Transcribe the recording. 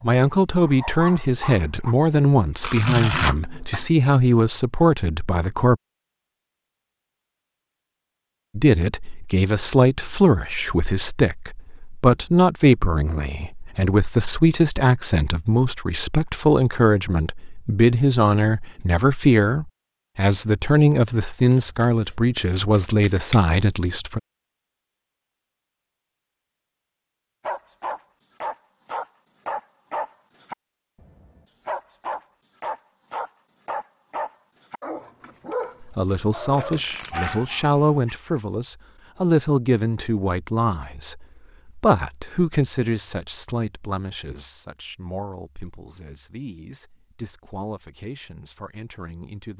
My uncle Toby turned his head more than once behind him, to see how he was supported by the corporal. Did it, gave a slight flourish with his stick, but not vapouringly, and with the sweetest accent of most respectful encouragement, bid his honour never fear, as the turning of the thin scarlet breeches was laid aside, at least for a little selfish, a little shallow and frivolous, a little given to white lies. But who considers such slight blemishes, such moral pimples as these, disqualifications for entering into